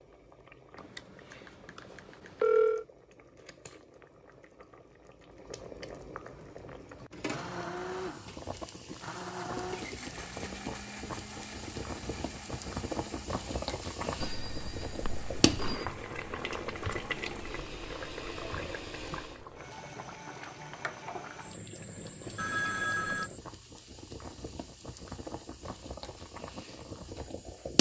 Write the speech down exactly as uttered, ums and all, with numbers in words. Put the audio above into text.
(no speech)